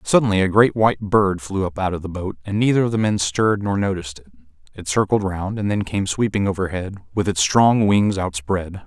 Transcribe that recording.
Suddenly, a great white bird flew up out of the boat, and neither of the men stirred nor noticed it. It circled round, and then came sweeping overhead, with its strong wings outspread,